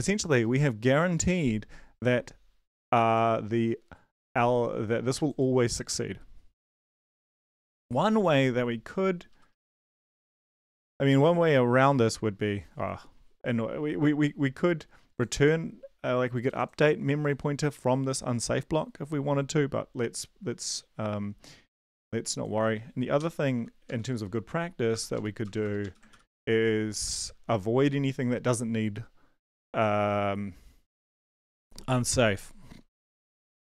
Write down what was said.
essentially we have guaranteed that that this will always succeed. One way that we could, one way around this would be, and we could return, like we could update memory pointer from this unsafe block if we wanted to, but let's not worry. And the other thing in terms of good practice that we could do is avoid anything that doesn't need unsafe.